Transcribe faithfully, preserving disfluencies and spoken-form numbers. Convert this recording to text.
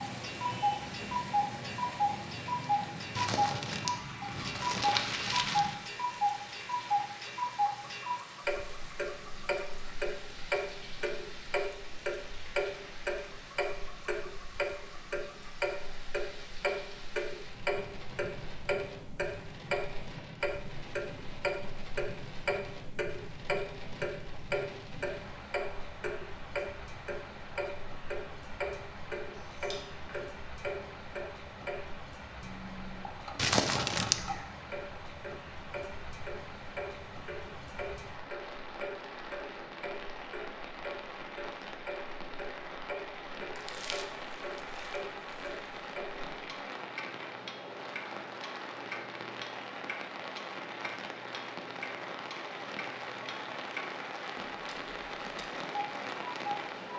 (no speech)